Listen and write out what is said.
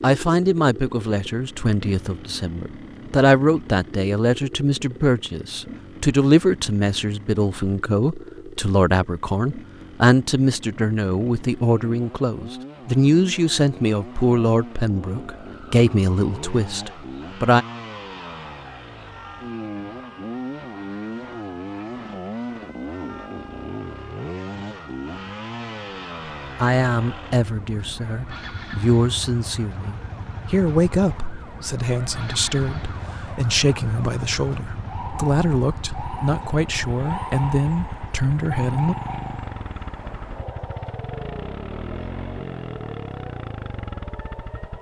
I find in my book of letters, 20th of December, that I wrote that day a letter to Mr. Burgess to deliver to Messrs. Biddulph & Co., to Lord Abercorn, and to Mr. Durnow with the order enclosed. The news you sent me of poor Lord Pembroke gave me a little twist, but I am ever, dear sir, yours sincerely. Here, wake up, said Hansen, disturbed, and shaking her by the shoulder. The latter looked, not quite sure, and then turned her head and looked.